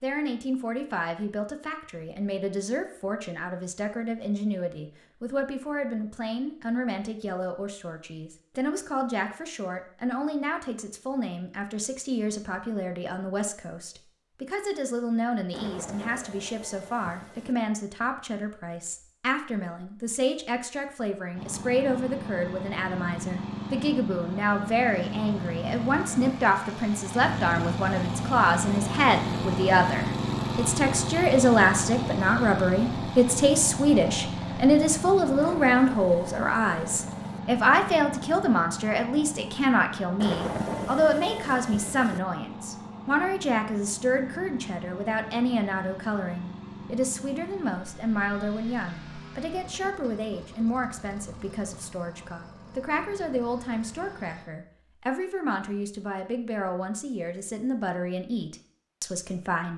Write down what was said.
There in 1845, he built a factory and made a deserved fortune out of his decorative ingenuity with what before had been plain, unromantic yellow or store cheese. Then it was called Jack for short, and only now takes its full name after 60 years of popularity on the West Coast. Because it is little known in the East and has to be shipped so far, it commands the top cheddar price. After milling, the sage extract flavoring is sprayed over the curd with an atomizer. The Gigaboo, now very angry, at once nipped off the prince's left arm with one of its claws and his head with the other. Its texture is elastic but not rubbery, its taste Swedish, and it is full of little round holes or eyes. If I fail to kill the monster, at least it cannot kill me, although it may cause me some annoyance. Monterey Jack is a stirred curd cheddar without any annatto coloring. It is sweeter than most and milder when young, but it gets sharper with age and more expensive because of storage cost. The crackers are the old-time store cracker. Every Vermonter used to buy a big barrel once a year to sit in the buttery and eat. This was confined.